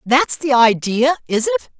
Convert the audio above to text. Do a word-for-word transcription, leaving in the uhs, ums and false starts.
That's the idea, is it?